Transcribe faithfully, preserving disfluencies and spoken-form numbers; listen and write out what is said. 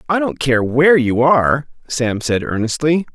"I don't care where you are," Sam said earnestly.